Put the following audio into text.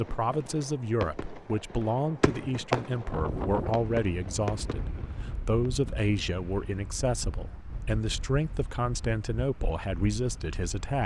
The provinces of Europe, which belonged to the Eastern Emperor, were already exhausted. Those of Asia were inaccessible, and the strength of Constantinople had resisted his attack.